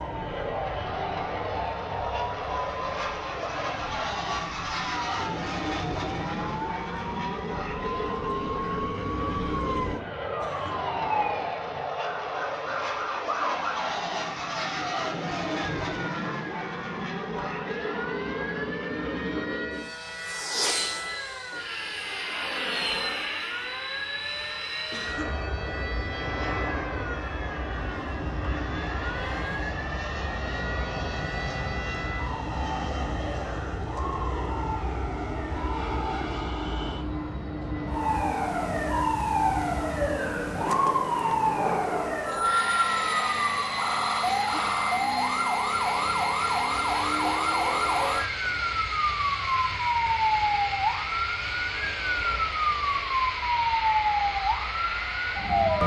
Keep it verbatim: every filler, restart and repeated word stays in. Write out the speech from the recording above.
(no speech)